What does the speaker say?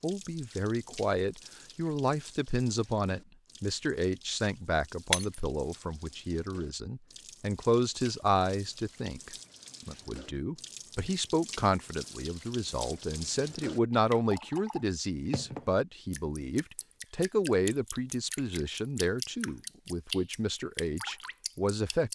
Oh, be very quiet. Your life depends upon it." Mr. H. sank back upon the pillow from which he had arisen, and closed his eyes to think. That would do. But he spoke confidently of the result, and said that it would not only cure the disease, but, he believed, take away the predisposition thereto, with which Mr. H. was affected.